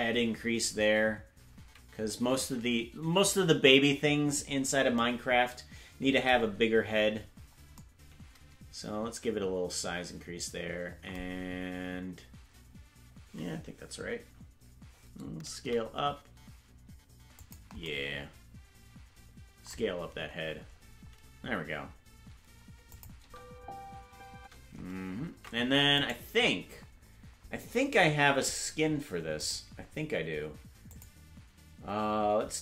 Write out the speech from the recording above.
head increase there, because most of the baby things inside of Minecraft need to have a bigger head. So let's give it a little size increase there, and yeah, I think that's right. Scale up. Yeah. Scale up that head. There we go. And then I think I have a skin for this. I think I do. Let's